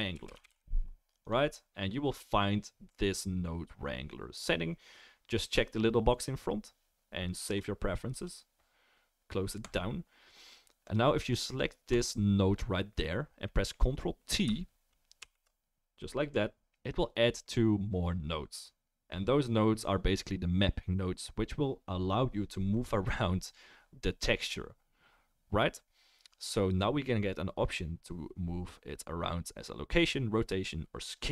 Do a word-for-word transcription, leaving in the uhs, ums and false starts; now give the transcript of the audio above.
Wrangler, right? And you will find this Node Wrangler setting. Just check the little box in front and save your preferences. Close it down. And now if you select this node right there and press control T, just like that, it will add two more nodes. And those nodes are basically the mapping nodes, which will allow you to move around the texture, right? So now we can get an option to move it around as a location, rotation, or scale.